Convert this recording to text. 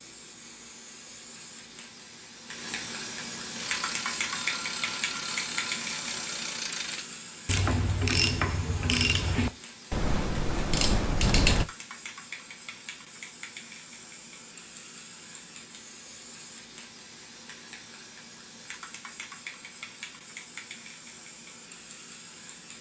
(no speech)